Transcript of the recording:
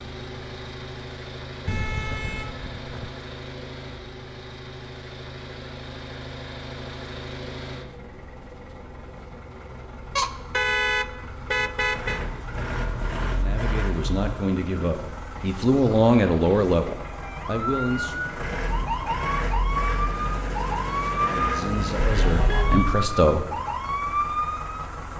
The navigator was not going to give up. He flew along at a lower level. I will insert and presto.